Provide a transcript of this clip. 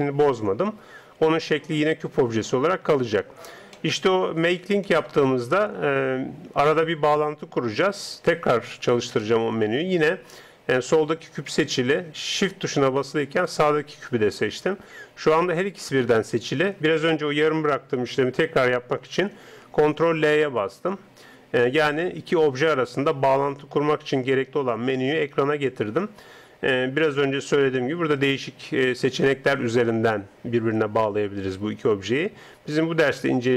bozmadım. Onun şekli yine küp objesi olarak kalacak. İşte o make link yaptığımızda arada bir bağlantı kuracağız. Tekrar çalıştıracağım o menüyü. Yine soldaki küp seçili. Shift tuşuna basılıyken sağdaki küpü de seçtim. Şu anda her ikisi birden seçili. Biraz önce o yarım bıraktığım işlemi tekrar yapmak için Ctrl L'ye bastım. Yani iki obje arasında bağlantı kurmak için gerekli olan menüyü ekrana getirdim. Biraz önce söylediğim gibi burada değişik seçenekler üzerinden birbirine bağlayabiliriz bu iki objeyi. Bizim bu derste inceleyeceğimiz